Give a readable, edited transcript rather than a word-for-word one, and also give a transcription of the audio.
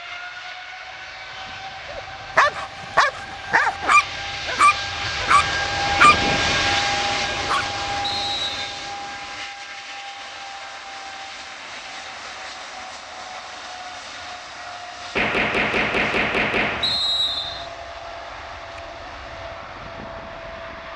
(no speech)